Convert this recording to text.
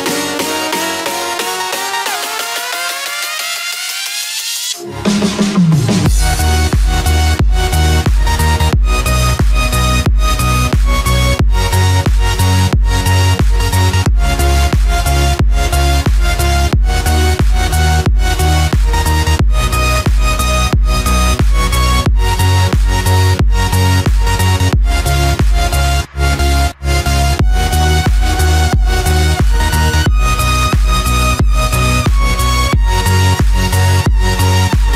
(no speech)